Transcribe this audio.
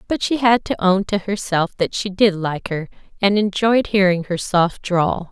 but she had to own to herself that she did like her and enjoyed hearing her soft drawl.